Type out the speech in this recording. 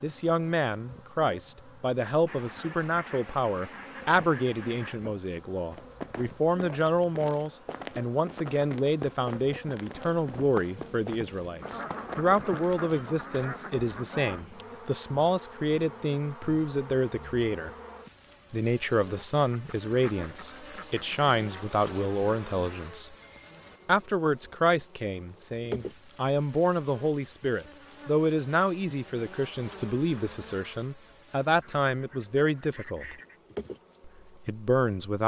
This young man, Christ, by the help of a supernatural power, abrogated the ancient Mosaic law, reformed the general morals, and once again laid the foundation of eternal glory for the Israelites. Throughout the world of existence, it is the same. The smallest created thing proves that there is a creator. The nature of the sun is radiance. It shines without will or intelligence. Afterwards Christ came, saying, "I am born of the Holy Spirit." Though it is now easy for the Christians to believe this assertion, at that time it was very difficult. It burns without